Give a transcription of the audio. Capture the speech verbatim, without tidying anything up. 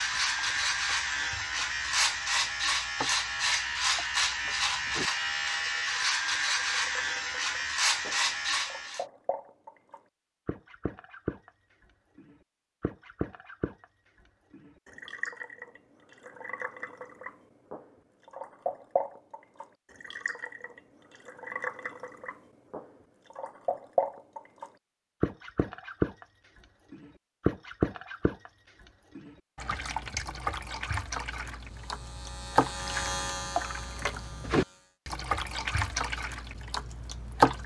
(no speech)